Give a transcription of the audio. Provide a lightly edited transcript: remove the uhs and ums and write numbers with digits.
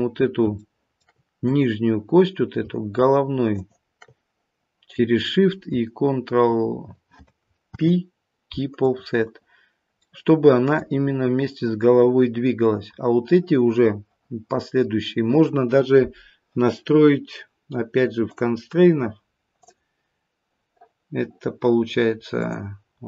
вот эту нижнюю кость, вот эту головной, через Shift и Ctrl-P, Keep Offset, чтобы она именно вместе с головой двигалась. А вот эти уже последующие можно даже настроить, опять же, в констрейнах. Это получается